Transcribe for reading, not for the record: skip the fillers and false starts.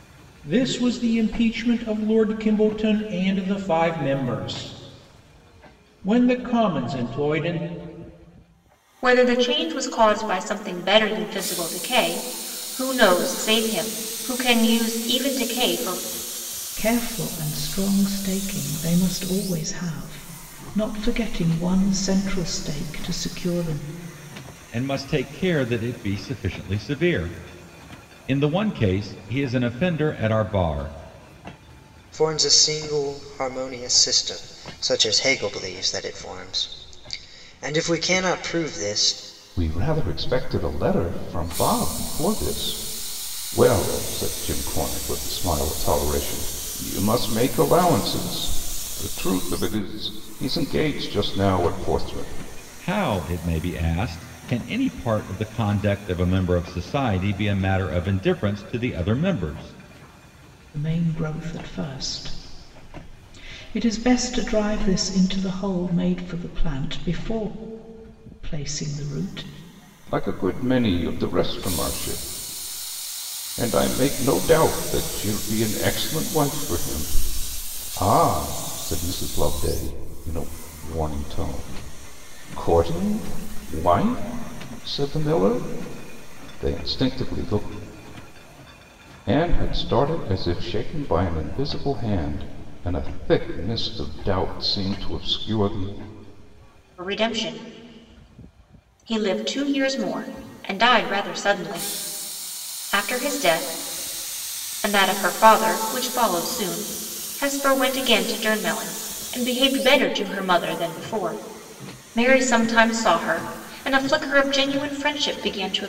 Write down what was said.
This was the impeachment of Lord Kimbolton and the 5 members. When the Commons employed an whether the change was caused by something better than physical decay, who knows save him, who can use even decay for careful and strong staking they must always have, not forgetting one central stake to secure them. And must take care that it be sufficiently severe. In the one case, he is an offender at our bar. Forms a single, harmonious system, such as Hegel believes that it forms. And if we cannot prove this... We rather expected a letter from Bob before this. Well, said Jim Cornick with a smile of toleration, you must make allowances. The truth of it is, he's engaged just now at Portsmouth. How, it may be asked, can any part of the conduct of a member of society be a matter of indifference to the other members? The main growth at first. It is best to drive this into the hole made for the plant before placing the root. Like a good many of the rest from our ship. And I make no doubt that she'll be an excellent wife for him. Ah, said Mrs. Loveday in a warning tone. Courting? Wife? Said the miller. They instinctively looked. Anne had started as if shaken by an invisible hand, and a thick mist of doubt seemed to obscure the redemption. He lived 2 years more, and died rather suddenly. After his death, and that of her father, which followed soon, Hesper went again to Durnmelling, and behaved better to her mother than before. Mary sometimes saw her, and a flicker of genuine friendship began to